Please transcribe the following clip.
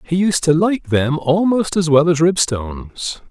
He used to like them almost as well as ribstones.